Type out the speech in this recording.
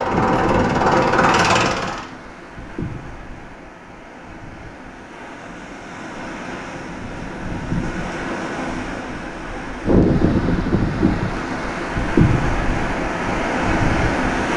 (no speech)